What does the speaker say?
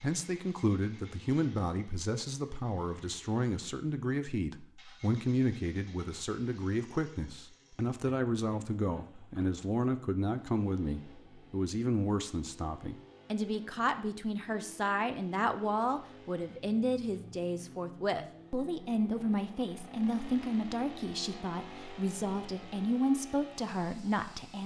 Hence they concluded that the human body possesses the power of destroying a certain degree of heat when communicated with a certain degree of quickness. Enough that I resolved to go, and as Lorna could not come with me, it was even worse than stopping. And to be caught between her side and that wall would have ended his days forthwith. Fully end over my face, and they'll think I'm a darky, she thought, resolved if anyone spoke to her not to answer.